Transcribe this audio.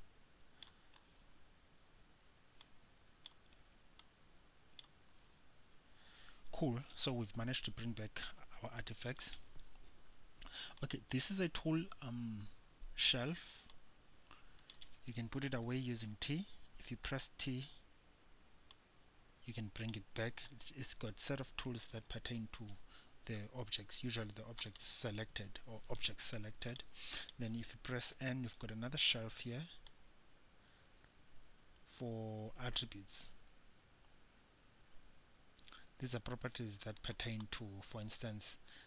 Cool, so we've managed to bring back our artifacts. Okay, this is a tool shelf. You can put it away using T. If you press T, you can bring it back. It's got a set of tools that pertain to the objects, usually the objects selected or objects selected. Then if you press N, you've got another shelf here for attributes. These are properties that pertain to, for instance,